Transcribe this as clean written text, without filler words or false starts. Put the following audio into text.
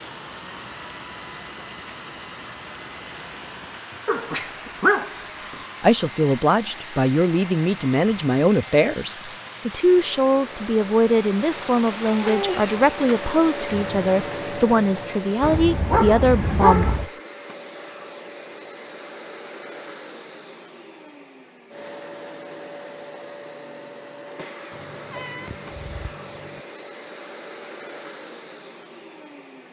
I shall feel obliged by your leaving me to manage my own affairs. The two shoals to be avoided in this form of language are directly opposed to each other. The one is triviality, the other bombast.